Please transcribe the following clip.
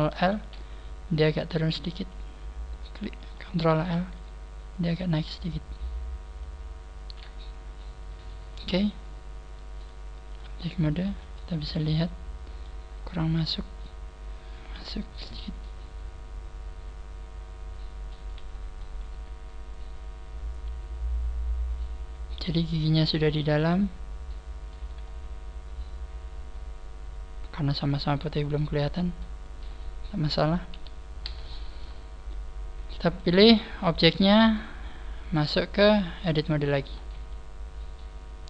L, dia agak turun sedikit. Klik Ctrl L, dia agak naik sedikit. Oke. Object mode kita bisa lihat kurang masuk sedikit. Jadi giginya sudah di dalam, karena sama-sama putih belum kelihatan, tidak masalah. Kita pilih objeknya, masuk ke edit mode lagi.